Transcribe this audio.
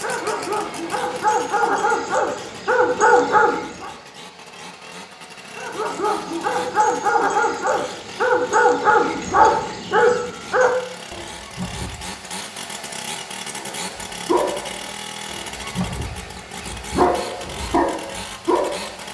(no speech)